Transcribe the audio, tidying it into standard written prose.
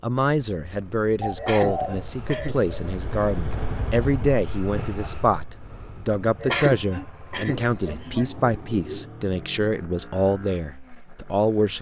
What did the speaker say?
A miser had buried his gold in a secret place in his garden. Every day he went to this spot, dug up the treasure, and counted it piece by piece to make sure it was all there. They all worshipped